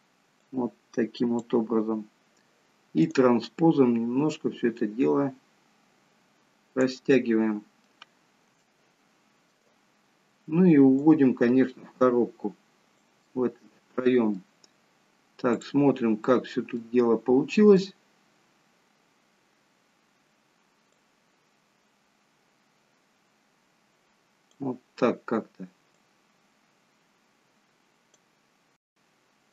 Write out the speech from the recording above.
Вот таким вот образом. И транспозом немножко все это дело растягиваем. Ну и уводим, конечно, в коробку, в этот проем. Так, смотрим, как все тут дело получилось. Вот так как-то.